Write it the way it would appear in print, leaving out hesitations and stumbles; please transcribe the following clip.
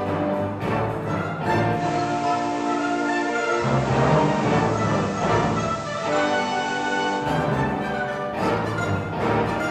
(no speech)